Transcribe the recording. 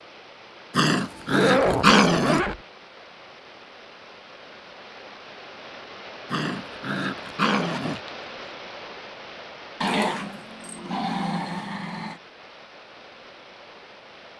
(no speech)